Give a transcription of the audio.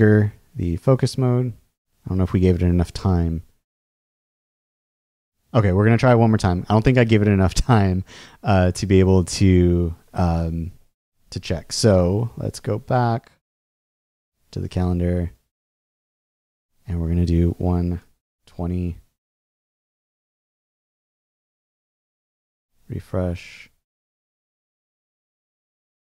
the focus mode. I don't know if we gave it enough time. Okay, we're going to try it one more time. I don't think I gave it enough time to be able to check. So let's go back to the calendar. And we're going to do 1:20. Refresh.